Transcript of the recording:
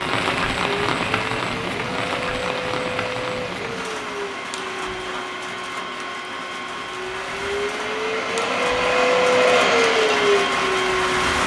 (no speech)